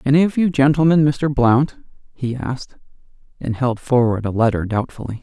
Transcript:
"Any of you gentlemen Mr. Blount?" he asked, and held forward a letter doubtfully.